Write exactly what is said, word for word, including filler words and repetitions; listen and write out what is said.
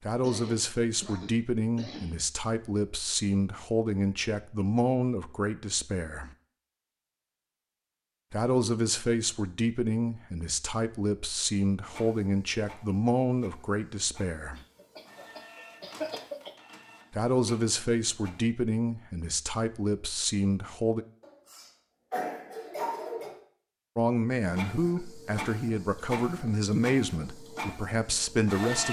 Shadows of his face were deepening, and his tight lips seemed holding in check the moan of great despair. Shadows of his face were deepening, and his tight lips seemed holding in check the moan of great despair. Shadows of his face were deepening, and his tight lips seemed holding. Wrong man who, after he had recovered from his amazement, would perhaps spend the rest of